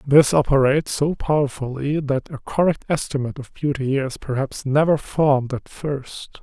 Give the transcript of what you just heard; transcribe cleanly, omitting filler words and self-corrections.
This operates so powerfully that a correct estimate of beauty is perhaps never formed at first.